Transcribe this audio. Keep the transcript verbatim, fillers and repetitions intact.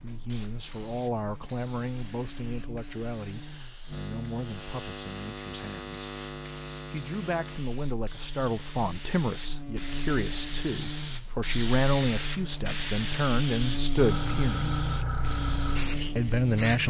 be humans, for all our clamoring, boasting intellectuality, are no more than puppets in nature's hands. She drew back from the window like a startled fawn, timorous, yet curious too, for she ran only a few steps, then turned and stood peering. Had been in the National